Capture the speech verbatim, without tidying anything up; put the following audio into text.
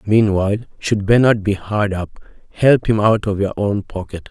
Meanwhile, should Bernard be hard up, help him out of your own pocket.